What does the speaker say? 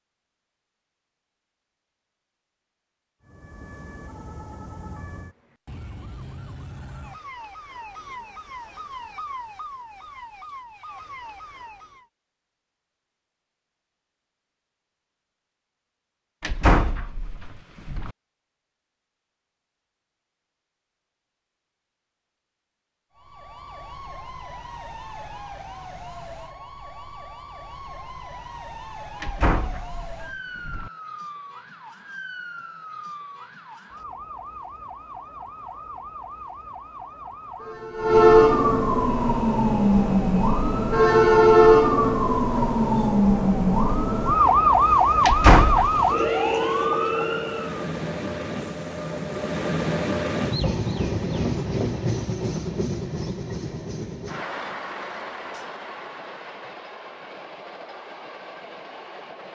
(no speech)